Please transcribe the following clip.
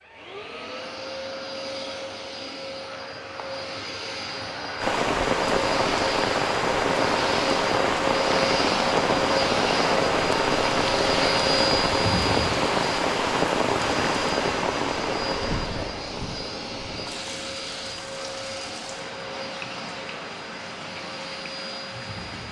(no speech)